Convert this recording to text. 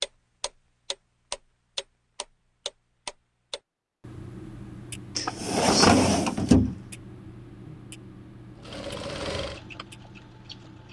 (no speech)